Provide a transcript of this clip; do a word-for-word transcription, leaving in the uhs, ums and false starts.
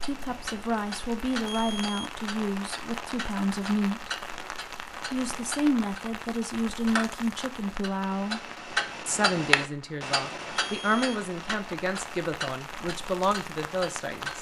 Two cups of rice will be the right amount to use with two pounds of meat. Use the same method that is used in making chicken pilau. Seven days in Tirzah, the army was encamped against Gibbethon, which belonged to the Philistines.